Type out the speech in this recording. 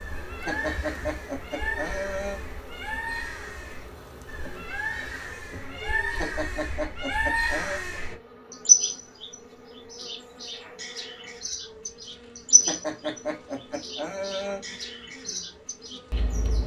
(no speech)